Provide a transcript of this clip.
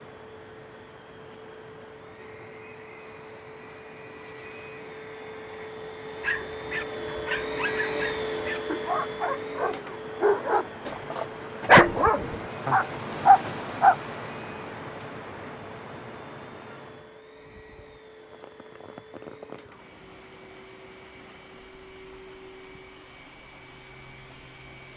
(no speech)